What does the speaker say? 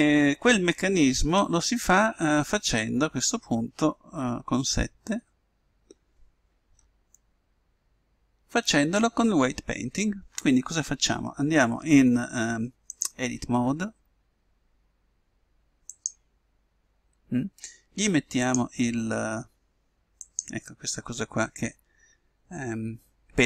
E quel meccanismo lo si fa facendo a questo punto con 7, facendolo con weight painting. Quindi cosa facciamo? Andiamo in edit mode, gli mettiamo ecco questa cosa qua che